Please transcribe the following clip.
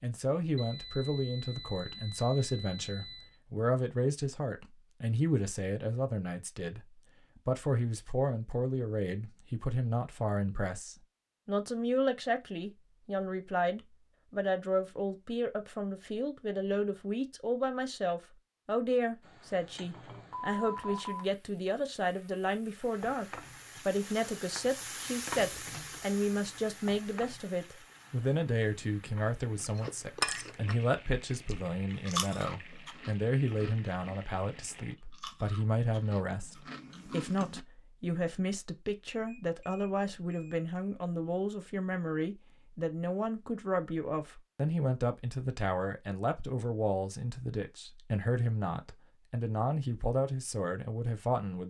And so he went privily into the court, and saw this adventure, whereof it raised his heart, and he would assay it as other knights did. But for he was poor and poorly arrayed, he put him not far in press. Not a mule exactly, Jan replied, but I drove old Pier up from the field with a load of wheat all by myself. Oh dear, said she, I hoped we should get to the other side of the line before dark. But if Nettekus said, she said, and we must just make the best of it. Within a day or two King Arthur was somewhat sick, and he let pitch his pavilion in a meadow, and there he laid him down on a pallet to sleep, but he might have no rest. If not, you have missed the picture that otherwise would have been hung on the walls of your memory, that no one could rob you of. Then he went up into the tower, and leapt over walls into the ditch, and hurt him not, and anon he pulled out his sword, and would have foughten with